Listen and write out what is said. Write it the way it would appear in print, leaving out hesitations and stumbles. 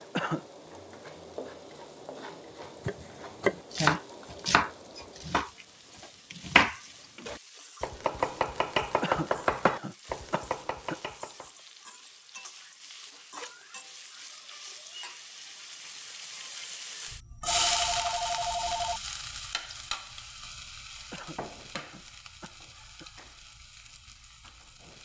Yeah.